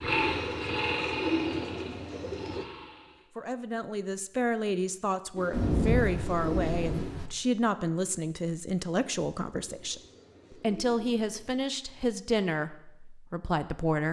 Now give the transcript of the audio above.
For evidently this fair lady's thoughts were very far away, and she had not been listening to his intellectual conversation. "Until he has finished his dinner," replied the porter.